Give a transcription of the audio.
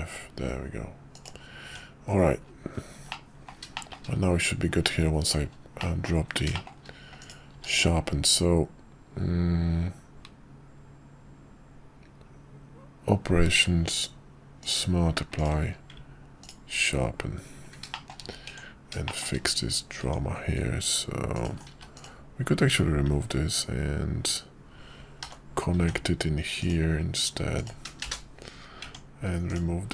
There we go. Alright. And now we should be good here once I drop the sharpen. So, operations, multiply, sharpen, and fix this drama here. So we could actually remove this and connect it in here instead, and remove